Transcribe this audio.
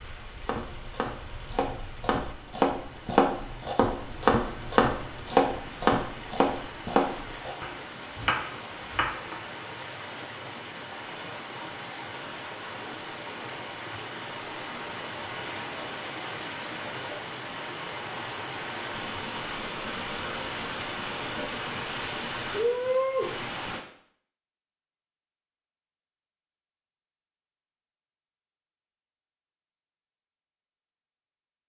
(no speech)